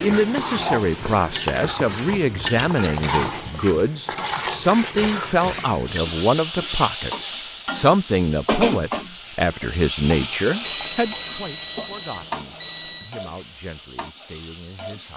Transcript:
In the necessary process of re-examining the goods, something fell out of one of the pockets, something the poet, after his nature, had quite forgotten. Him out gently, sailing in his house.